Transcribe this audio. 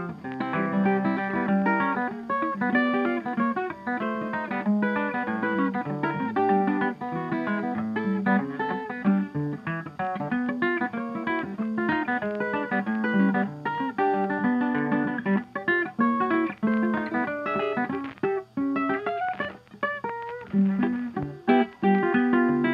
(no speech)